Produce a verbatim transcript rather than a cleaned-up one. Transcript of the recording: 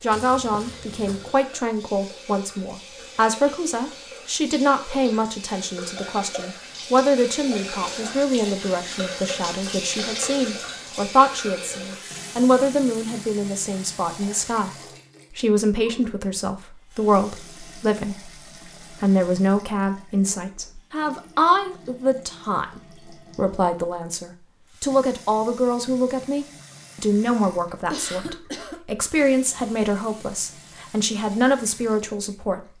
Jean Valjean became quite tranquil once more. As for Cosette, she did not pay much attention to the question whether the chimney pot was really in the direction of the shadow which she had seen, or thought she had seen, and whether the moon had been in the same spot in the sky. She was impatient with herself, the world, living, and there was no cab in sight. "Have I the time," replied the lancer, "to look at all the girls who look at me? Do no more work of that sort." Experience had made her hopeless, and she had none of the spiritual support